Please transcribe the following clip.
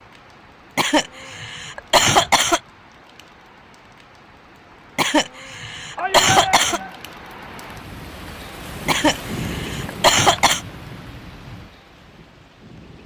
(no speech)